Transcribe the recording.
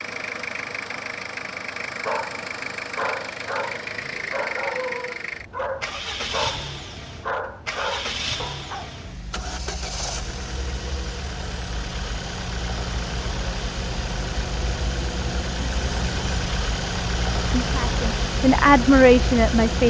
In admiration at my face.